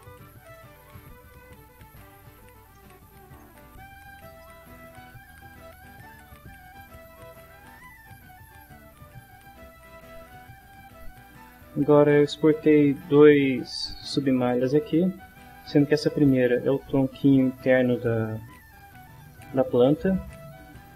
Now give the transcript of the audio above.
Agora eu exportei 2 submalhas aqui, sendo que essa primeira é o tronquinho interno da planta.